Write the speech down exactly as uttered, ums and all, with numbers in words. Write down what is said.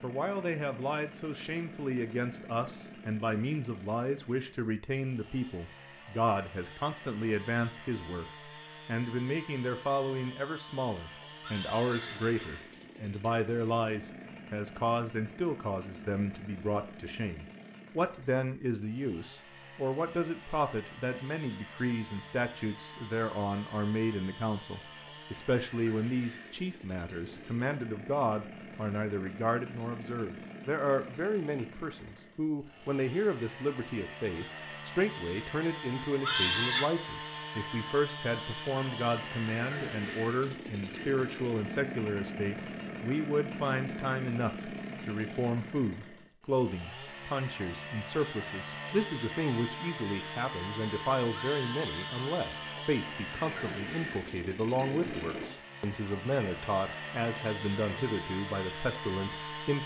For while they have lied so shamefully against us, and by means of lies wish to retain the people, God has constantly advanced his work, and been making their following ever smaller, and ours greater, and by their lies has caused and still causes them to be brought to shame. What then is the use, or what does it profit that many decrees and statutes thereon are made in the council, especially when these chief matters commanded of God are neither regarded nor observed? There are very many persons who, when they hear of this liberty of faith, straightway turn it into an occasion of license. If we first had performed God's command and order in spiritual and secular estate, we would find time enough to reform food, clothing, tonsures, and surplices. This is a thing which easily happens and defiles very many, unless faith be constantly inculcated along with works. Of men are taught, as has been done hitherto by the pestilent